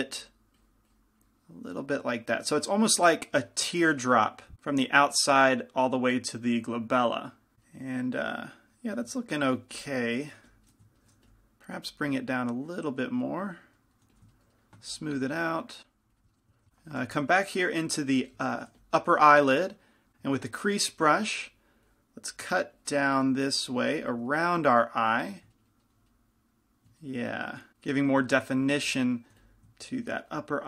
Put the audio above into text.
little bit like that. So it's almost like a teardrop from the outside all the way to the glabella. And yeah, that's looking okay. Perhaps bring it down a little bit more. Smooth it out. Come back here into the upper eyelid, and with the crease brush, let's cut down this way around our eye. Yeah, giving more definition to that upper